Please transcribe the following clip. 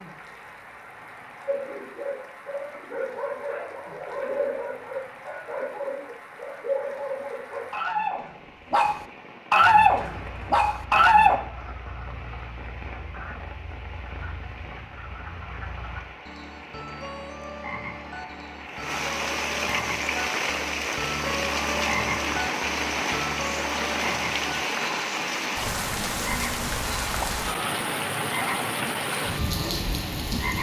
(no speech)